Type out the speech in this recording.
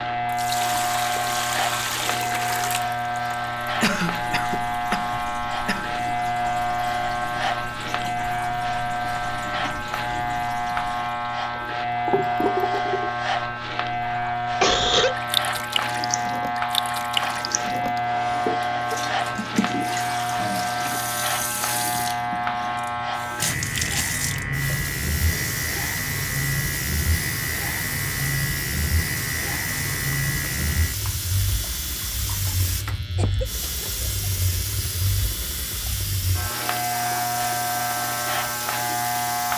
(no speech)